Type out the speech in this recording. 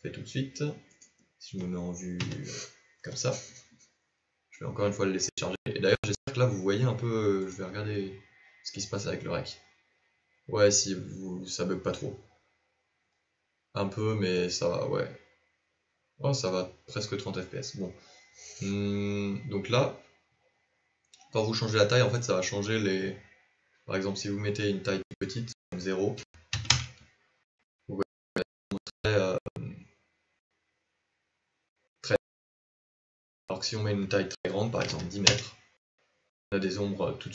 fait tout de suite. Si je me mets en vue comme ça, je vais encore une fois le laisser charger. Et d'ailleurs, j'espère que là vous voyez un peu, je vais regarder ce qui se passe avec le rec. Ouais, si ça bug pas trop. Un peu, mais ça va, ouais. Oh, ça va presque 30 fps. Bon. Donc là, quand vous changez la taille, en fait, ça va changer les. Par exemple, si vous mettez une taille petite, comme 0, vous voyez, alors que si on met une taille très grande, par exemple 10 mètres, on a des ombres tout de